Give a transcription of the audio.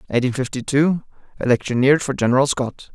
1852, electioneered for General Scott.